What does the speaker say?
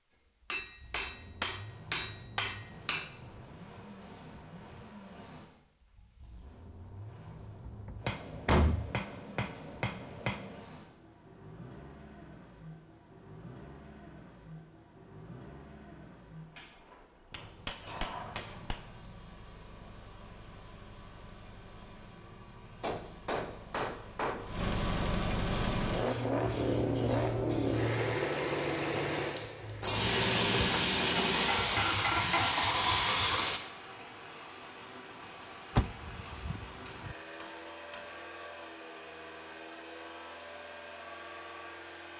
(no speech)